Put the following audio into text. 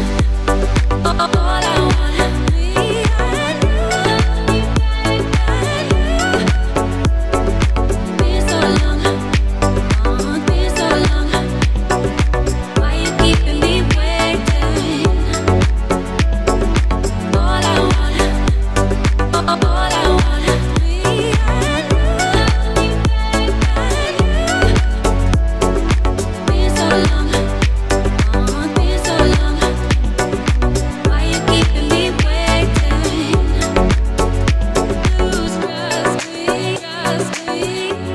(no speech)